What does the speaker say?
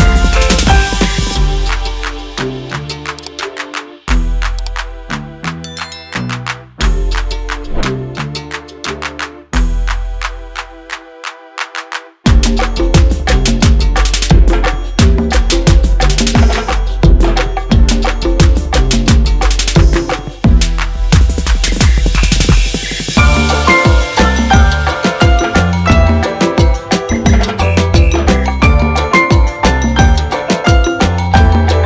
(no speech)